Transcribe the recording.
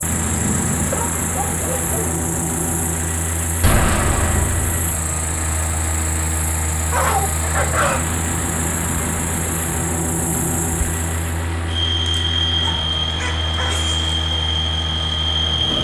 (no speech)